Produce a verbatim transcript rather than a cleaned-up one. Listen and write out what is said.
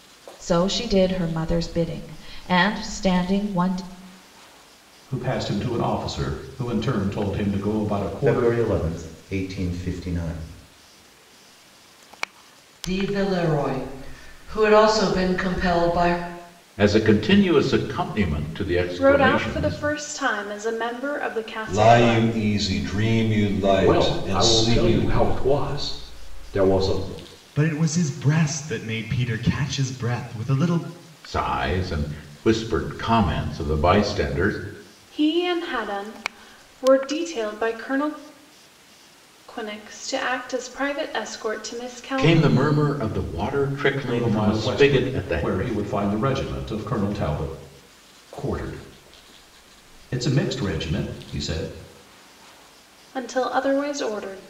So she did her mother's bidding, and standing one d- who passed him to an officer, who in turn told him to go about a quarter... February eleventh, eighteen fifty-nine. De Villeroy, who had also been compelled by... as a continuous accompaniment to the exclamations... wrote out for the first time as a member of the Catholic... Lie you easy, dream you light, well, and I will sleep tell you how it was. There was a... But it was his breast that made Peter catch his breath with a little... sighs and whispered comments of the bystanders. He and Haddon were detailed by Colonel Quinnox to act as private escort to Miss Calhoun. Came the murmur of the water trickling from a spigot at that... where he would find the regiment of Colonel Talbot quartered. It's a mixed regiment, he said. Until otherwise ordered.